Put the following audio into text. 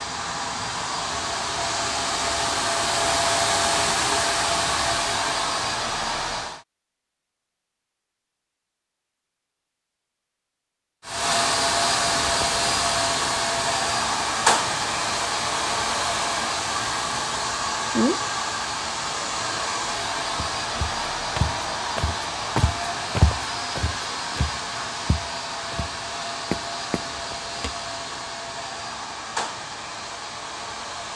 (no speech)